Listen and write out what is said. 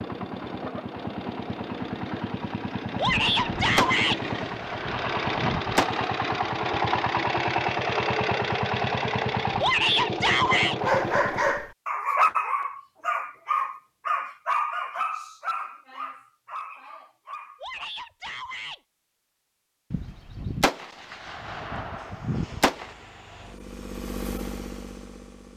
What are you doing? What are you doing?